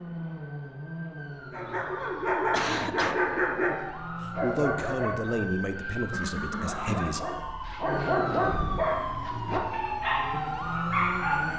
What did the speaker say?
Although Colonel Delaney made the penalties of it as heavy as